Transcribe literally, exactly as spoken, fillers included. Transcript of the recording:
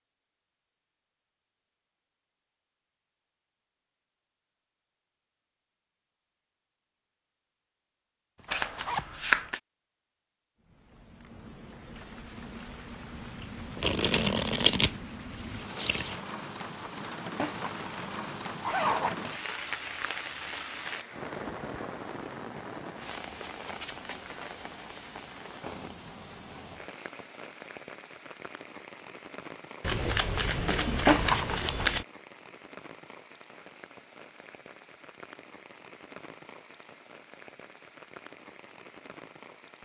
(no speech)